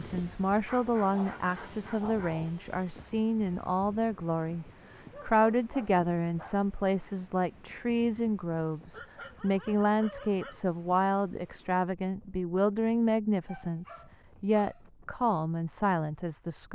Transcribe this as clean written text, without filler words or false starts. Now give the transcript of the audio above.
mountains marshaled along the axis of the range are seen in all their glory, crowded together in some places like trees in groves, making landscapes of wild, extravagant, bewildering magnificence, yet calm and silent as the sky.